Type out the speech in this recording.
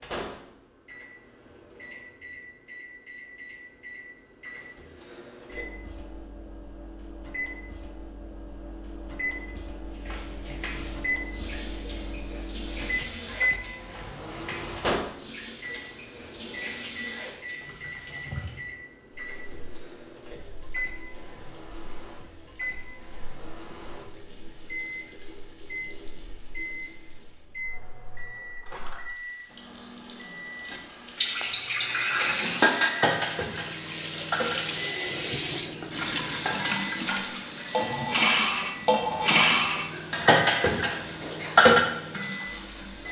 (no speech)